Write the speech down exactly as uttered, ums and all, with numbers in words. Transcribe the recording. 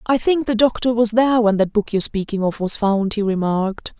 "I think the doctor was there when that book you're speaking of was found," he remarked.